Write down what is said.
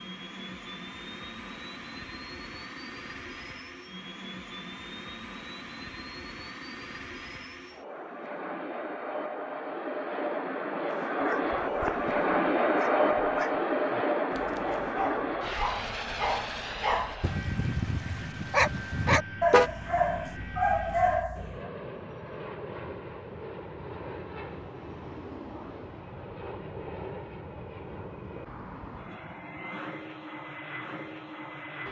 (no speech)